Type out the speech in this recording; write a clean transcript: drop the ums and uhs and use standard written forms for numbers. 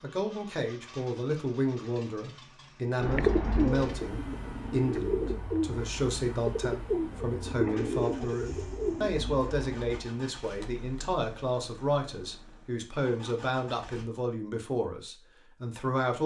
A golden cage bore the little winged wanderer, enamoured, melting, indolent, to the Chaussée d'Antin from its home in far Peru. We may as well designate in this way the entire class of writers whose poems are bound up in the volume before us, and throughout